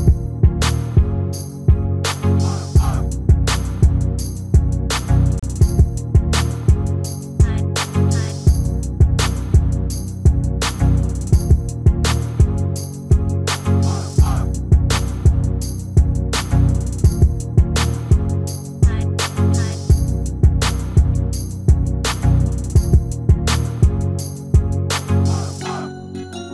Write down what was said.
(no speech)